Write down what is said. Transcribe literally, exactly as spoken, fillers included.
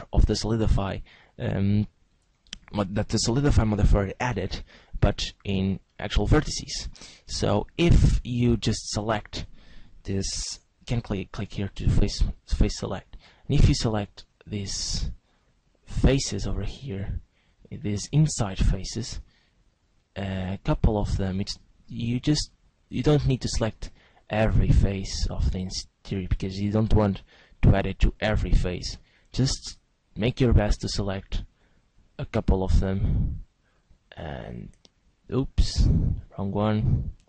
of the Solidify um, that the Solidify modifier added, but in actual vertices. So if you just select this, you can click click here to face face select, and if you select these faces over here, these inside faces, a couple of them, it's you just you don't need to select every face of the interior, because you don't want to add it to every face. Just make your best to select a couple of them, and oops, wrong one.